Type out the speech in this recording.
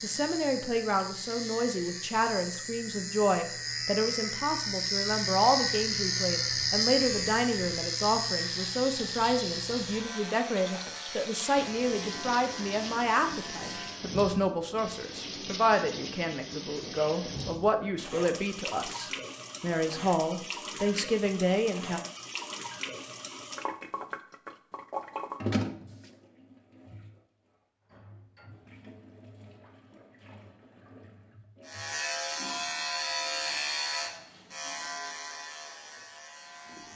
The seminary playground was so noisy with chatter and screams of joy that it was impossible to remember all the games we played, and later the dining room and its offerings were so surprising and so beautifully decorated that the sight nearly deprived me of my appetite. But most noble sorceress, provided you can make the food go, of what use will it be to us? Mary's Hall, Thanksgiving Day, and